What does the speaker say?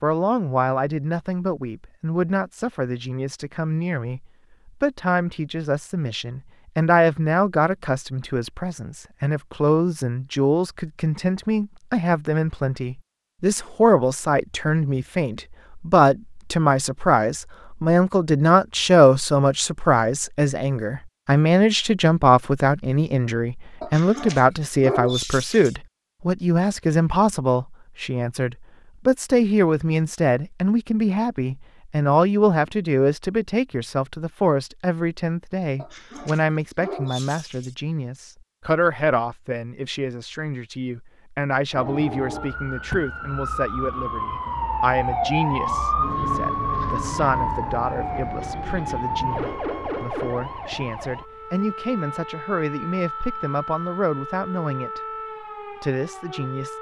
For a long while I did nothing but weep, and would not suffer the genius to come near me. But time teaches us submission, and I have now got accustomed to his presence, and if clothes and jewels could content me, I have them in plenty. This horrible sight turned me faint, but, to my surprise, my uncle did not show so much surprise as anger. I managed to jump off without any injury, and looked about to see if I was pursued. "What you ask is impossible," she answered. "But stay here with me instead, and we can be happy, and all you will have to do is to betake yourself to the forest every 10th day, when I am expecting my master the genius." "Cut her head off, then, if she is a stranger to you, and I shall believe you are speaking the truth, and will set you at liberty." "I am a genius," he said, "the son of the daughter of Iblis, prince of the genii." "Before," she answered, "and you came in such a hurry that you may have picked them up on the road without knowing it." To this the genius